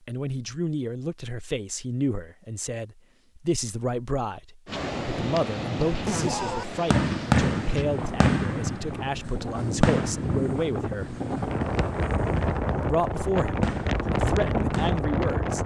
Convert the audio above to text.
And when he drew near and looked at her face, he knew her, and said, "This is the right bride." But the mother and both the sisters were frightened and turned pale with anger as he took Ashputtel on his horse and rode away with her. Brought before him, and threatened with angry words,